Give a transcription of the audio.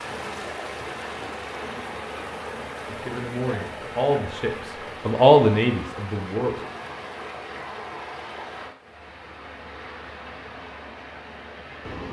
Good morning. All the ships of all the navies of the world.